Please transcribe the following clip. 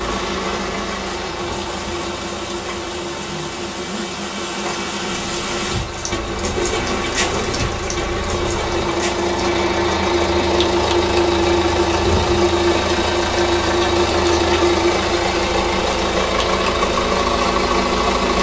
(no speech)